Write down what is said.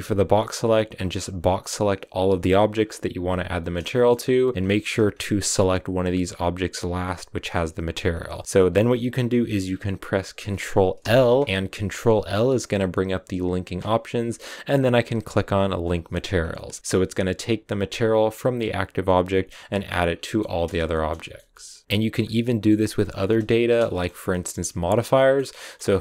for the box select and just box select all of the objects that you want to add the material to, and make sure to select one of these objects last which has the material. So then what you can do is you can press Control L, and Control L is going to bring up the linking options, and then I can click on link materials. So it's going to take the material from the active object and add it to all the other objects. And you can even do this with other data, like for instance modifiers. So